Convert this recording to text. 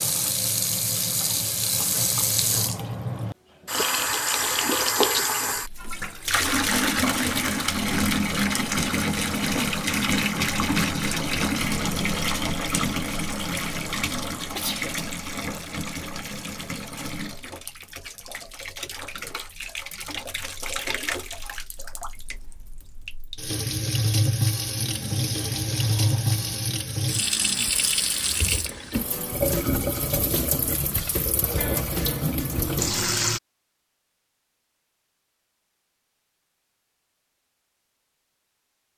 (no speech)